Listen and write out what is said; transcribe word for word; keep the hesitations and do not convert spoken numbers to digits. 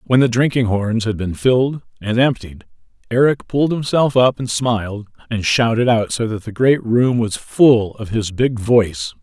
When the drinking horns had been filled and emptied, Eric pulled himself up and smiled and shouted out so that the great room was full of his big voice.